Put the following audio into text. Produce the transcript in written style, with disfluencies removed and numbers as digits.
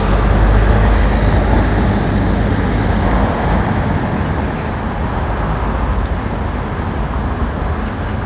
(no speech)